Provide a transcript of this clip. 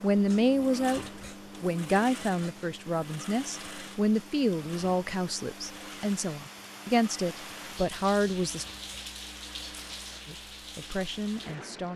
When the May was out, when Guy found the first robin's nest, when the field was all cowslips, and so on. Against it, but hard was the oppression and stark